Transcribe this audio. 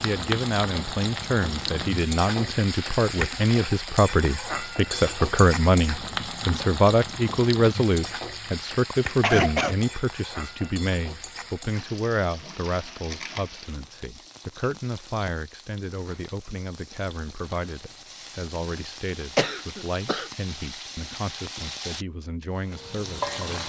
He had given out in plain terms that he did not intend to part with any of his property, except for current money, and Servadac, equally resolute, had strictly forbidden any purchases to be made, hoping to wear out the rascal's obstinacy. The curtain of fire extended over the opening of the cavern provided it, as already stated, with light and heat, and the consciousness that he was enjoying a service that had